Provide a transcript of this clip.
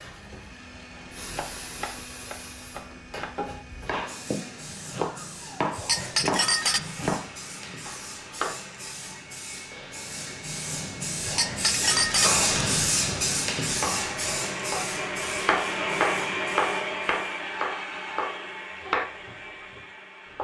(no speech)